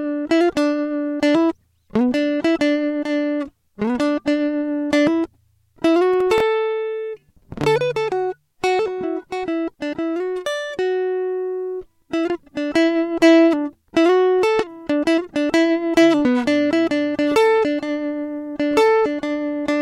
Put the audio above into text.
(no speech)